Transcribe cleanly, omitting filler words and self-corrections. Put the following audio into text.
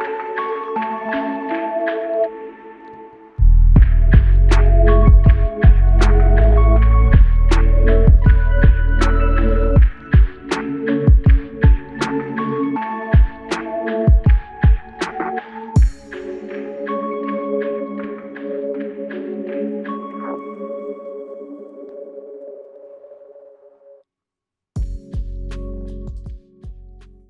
(no speech)